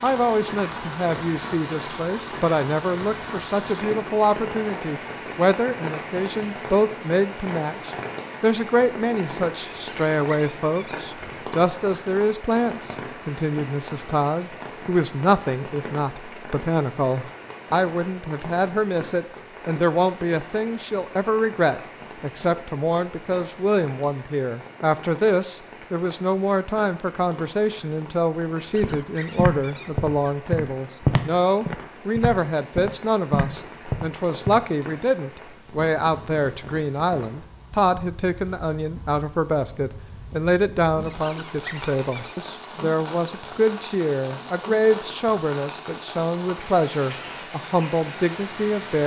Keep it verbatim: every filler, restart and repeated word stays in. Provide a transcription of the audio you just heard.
I've always meant to have you see this place, but I never looked for such a beautiful opportunity. Weather and occasion both made to match. There's a great many such stray-away folks, just as there is plants," continued Missus Todd, who was nothing if not botanical. "I wouldn't have had her miss it, and there won't be a thing she'll ever regret, except to mourn because William wa'n't here." After this there was no more time for conversation until we were seated in order at the long tables. "No, we never had fits, none of us, and 'twas lucky we didn't, 'way out there to Green Island." Todd had taken the onion out of her basket and laid it down upon the kitchen table. There was a good cheer, a grave soberness that shone with pleasure, a humble dignity of bearing.